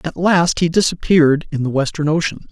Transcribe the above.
At last he disappeared in the Western Ocean.